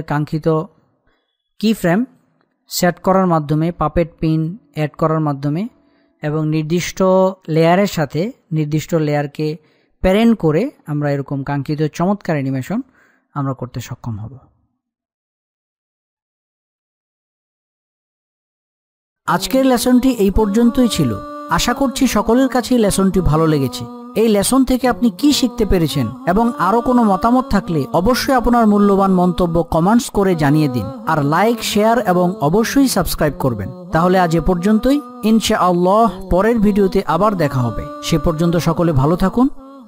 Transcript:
কাঙ্ক্ষিত কি frame set করার মাধ্যমে, পাপেট পিন অ্যাড করার মাধ্যমে এবং নির্দিষ্ট লেয়ারের সাথে নির্দিষ্ট লেয়ারকে প্যারেন্ট করে আমরা এরকম কাঙ্ক্ষিত চমৎকার অ্যানিমেশন আমরা করতে সক্ষম হব। আজকের লেসনটি এই পর্যন্তই ছিল। আশা করছি সকলের কাছেই লেসনটি ভালো লেগেছে। এই লেসন থেকে আপনি কি শিখতে পেরেছেন এবং আরো কোনো মতামত থাকলে অবশ্যই আপনার মূল্যবান মন্তব্য কমেন্টস করে জানিয়ে দিন। আর লাইক, শেয়ার এবং অবশ্যই সাবস্ক্রাইব করবেন। তাহলে আজ এ পর্যন্তই। ইনশাআল্লাহ পরের ভিডিওতে আবার দেখা হবে। সে পর্যন্ত সকলে ভালো থাকুন।